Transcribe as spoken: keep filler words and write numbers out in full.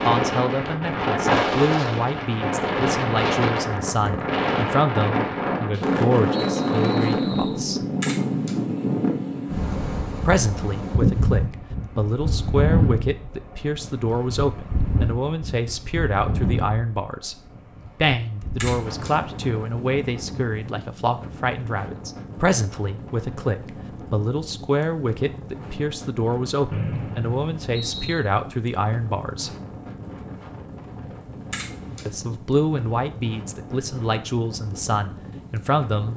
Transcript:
Hans held up a necklace of blue and white beads that glistened like jewels in the sun. In front of them hung a gorgeous filigree cross. Presently, with a click, a little square wicket that pierced the door was opened, and a woman's face peered out through the iron bars. Bang! The door was clapped to, and away they scurried like a flock of frightened rabbits. Presently, with a click, a little square wicket that pierced the door was opened, and a woman's face peered out through the iron bars. Of blue and white beads that glistened like jewels in the sun. In front of them